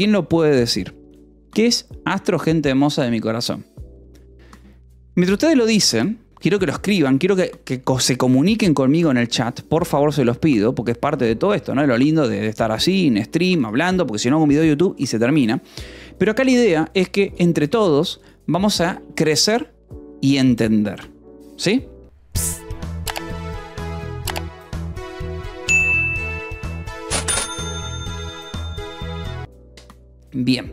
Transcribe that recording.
¿Quién lo puede decir? ¿Qué es Astro, gente hermosa de mi corazón? Mientras ustedes lo dicen, quiero que lo escriban, quiero que se comuniquen conmigo en el chat. Por favor, se los pido, porque es parte de todo esto, ¿no? Es lo lindo de estar así, en stream, hablando, porque si no hago un video de YouTube y se termina. Pero acá la idea es que entre todos vamos a crecer y entender. ¿Sí? Bien.